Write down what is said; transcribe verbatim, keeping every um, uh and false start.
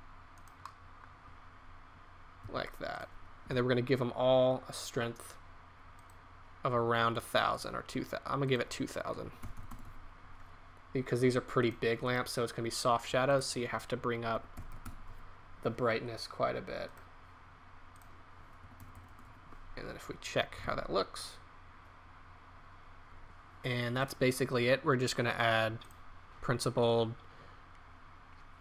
Like that. And then we're going to give them all a strength of around a thousand or two thousand. I'm going to give it two thousand. Because these are pretty big lamps, so it's going to be soft shadows, so you have to bring up the brightness quite a bit. And then if we check how that looks. And that's basically it. We're just going to add principled